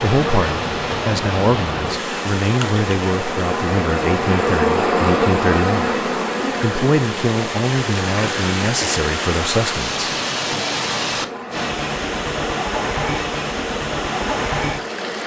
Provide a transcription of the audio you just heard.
The whole party, as now organized, remained where they were throughout the winter of 1830 and 1831, employed in killing only the now deemed necessary for their sustenance.